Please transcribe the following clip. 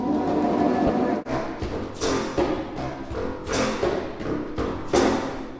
(no speech)